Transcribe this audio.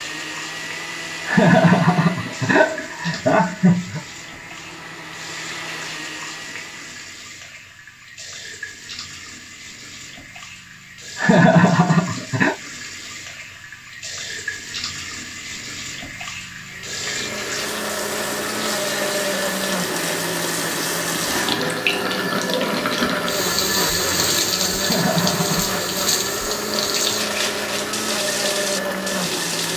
(no speech)